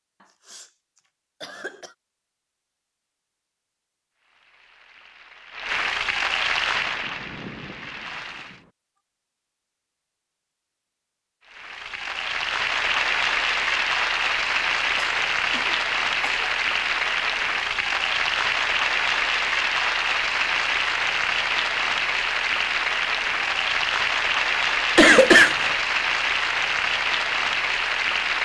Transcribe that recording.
(no speech)